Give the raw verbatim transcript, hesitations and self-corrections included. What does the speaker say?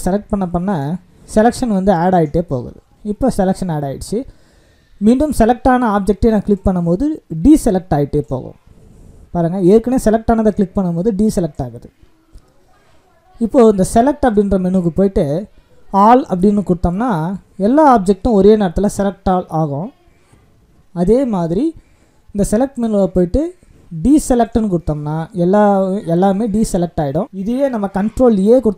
Select பண்ண பண்ண selection வந்து ஆட் ஆகிட்டே போகுது. இப்போ செலெக்ஷன் ஆட் ஆகிடுச்சு. மீண்டும் செலக்ட் ஆன ஆப்ஜெக்டே நான் கிளிக் பண்ணும்போது டீசெலக்ட் ஆகிட்டே போகும். பாருங்கள், ஏற்கனவே செலக்ட் ஆனதை கிளிக் பண்ணும்போது டீசெலக்ட் ஆகுது. இப்போது இந்த செலக்ட் அப்படின்ற மெனுக்கு போய்ட்டு ஆல் அப்படின்னு கொடுத்தோம்னா எல்லா ஆப்ஜெக்ட்டும் ஒரே நேரத்தில் செலக்ட் ஆல் ஆகும். அதே மாதிரி இந்த செலக்ட் மெனுவில் போய்ட்டு டீசெலக்ட்னு கொடுத்தோம்னா எல்லா எல்லாமே டீசெலக்ட் ஆகிடும். இதையே நம்ம கண்ட்ரோல் ஏ கொடுத்து